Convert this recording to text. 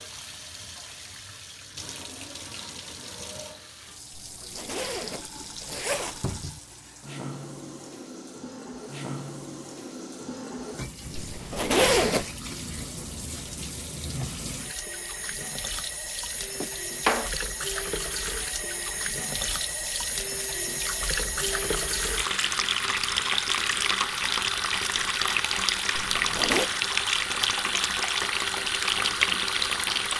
(no speech)